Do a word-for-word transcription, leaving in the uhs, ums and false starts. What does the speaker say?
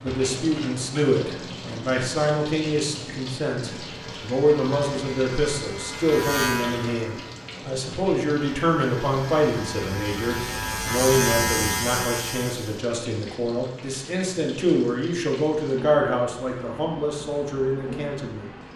The disputants knew it, and by simultaneous consent, lowered the muzzles of their pistols, still holding them in hand. "I suppose you're determined upon fighting," said the Major, knowing that there was not much chance of adjusting the quarrel. "This instant, too, or you shall go to the guardhouse like the humblest soldier in the cantonment."